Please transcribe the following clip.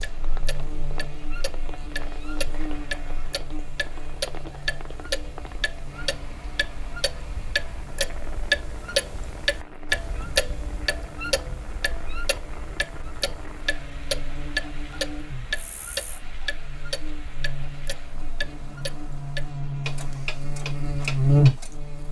(no speech)